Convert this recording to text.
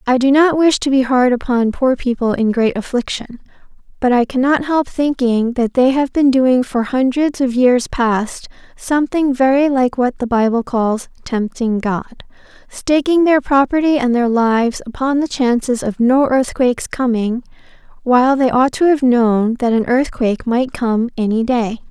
I do not wish to be hard upon poor people in great affliction, but I cannot help thinking that they have been doing for hundreds of years past something very like what the Bible calls tempting God, staking their property and their lives upon the chances of no earthquakes coming, while they ought to have known that an earthquake might come any day.